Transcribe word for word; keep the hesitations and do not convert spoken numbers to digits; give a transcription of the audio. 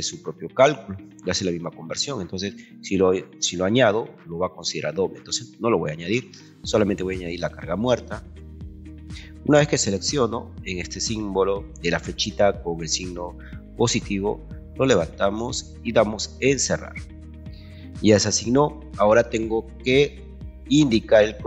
su propio cálculo y hace la misma conversión. Entonces, si lo, si lo añado, lo va a considerar doble. Entonces, no lo voy a añadir, solamente voy a añadir la carga muerta. Una vez que selecciono en este símbolo de la flechita con el signo positivo, lo levantamos y damos en cerrar. Ya se asignó. Ahora tengo que indicar el